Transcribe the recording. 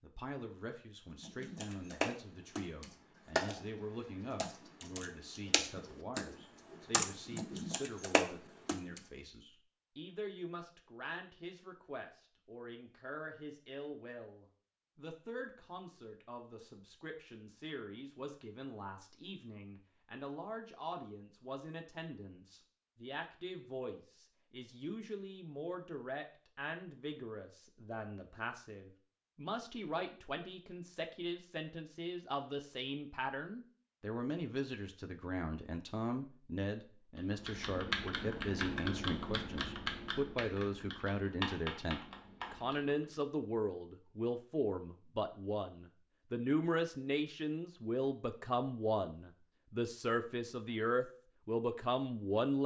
The pile of refuse went straight down on the heads of the trio, and as they were looking up, in order to see to cut the wires, they received considerable of it in their faces. "Either you must grant his request, or incur his ill will." The third concert of the subscription series was given last evening, and a large audience was in attendance. The active voice is usually more direct and vigorous than the passive. Must he write 20 consecutive sentences of the same pattern? There were many visitors to the ground, and Tom, Ned, and Mr. Sharp were kept busy answering questions put by those who crowded into their tent. Continents of the world will form but one. The numerous nations will become one. The surface of the earth will become one